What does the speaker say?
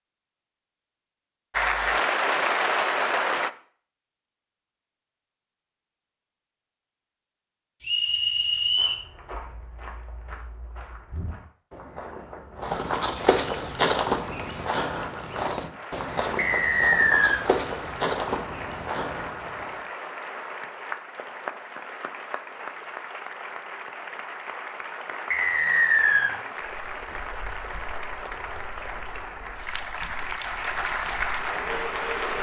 (no speech)